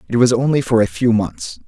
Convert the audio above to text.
It was only for a few months.